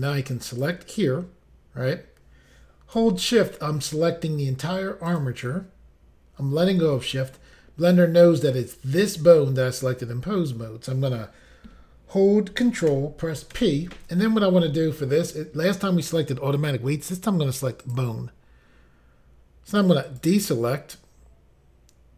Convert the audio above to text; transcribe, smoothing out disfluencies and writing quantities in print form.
Now I can select here, right? Hold shift, I'm selecting the entire armature. I'm letting go of shift. Blender knows that it's this bone that I selected in pose mode. So I'm gonna hold control, press P, and then what I want to do for this, last time we selected automatic weights, this time I'm going to select bone. So I'm going to deselect,